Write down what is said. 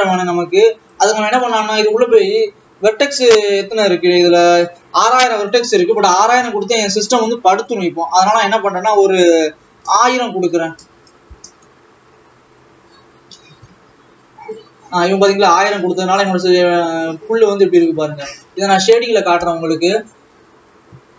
வேணும் நமக்கு. அதுக்கு நம்ம என்ன பண்ணலாம்னா இது உள்ள போய் வெர்டெக்ஸ் எத்தனை இருக்கு, இதுல 6000 வெர்டெக்ஸ் இருக்கு. பட் 6000 கொடுத்து என் சிஸ்டம் வந்து படுத்துரும் இப்போ. அதனால என்ன பண்றேன்னா ஒரு 1000 கொடுக்குறேன். இவன் பாத்தீங்களா 1000 கொடுத்ததுனால என்னோட புல்லு வந்து இப்படி இருக்கு பாருங்க. இதை நான் ஷேடிங்ல காட்டுறேன் உங்களுக்கு.